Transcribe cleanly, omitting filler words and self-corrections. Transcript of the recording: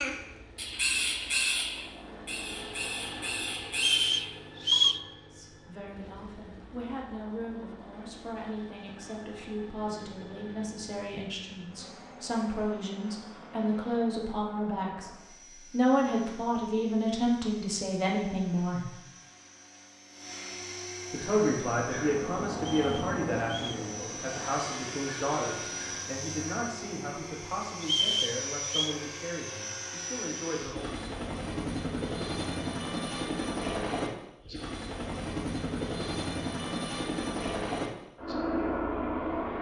Very often. We have no room, of course, for anything except a few positively necessary instruments, some provisions, and the clothes upon our backs. No one had thought of even attempting to save anything more. The toad replied that he had promised to be at a party that afternoon at the house of the king's daughter, and he did not see how he could possibly get there unless someone would carry him. He still enjoyed the whole